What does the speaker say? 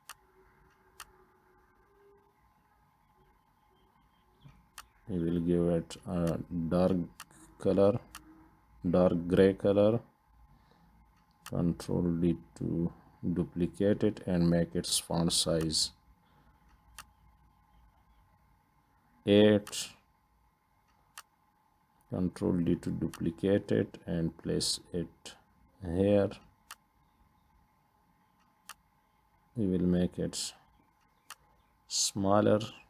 We will give it a dark color, dark gray color. Control D to duplicate it and make its font size 8. Control D to duplicate it and place it here. We will make it smaller.